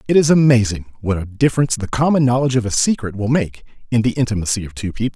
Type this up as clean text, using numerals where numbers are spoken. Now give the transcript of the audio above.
It is amazing what a difference the common knowledge of a secret will make in the intimacy of two people.